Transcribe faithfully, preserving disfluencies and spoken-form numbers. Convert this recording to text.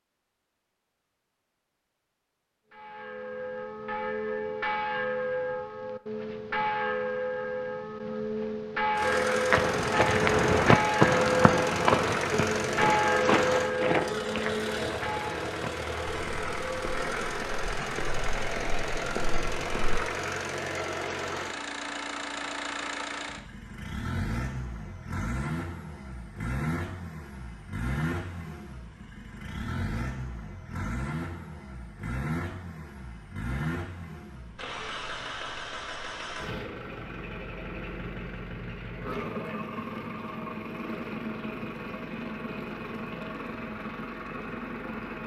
(no speech)